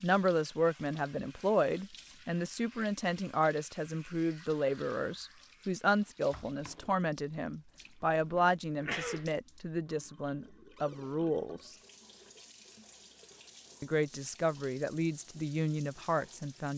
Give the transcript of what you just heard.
Numberless workmen have been employed, and the superintending artist has improved the laborers, whose unskilfulness tormented him, by obliging them to submit to the discipline of rules. The great discovery that leads to the union of hearts and foundations.